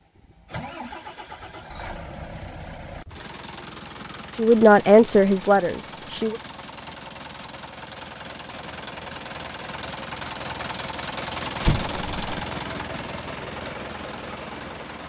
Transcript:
She would not answer his letters.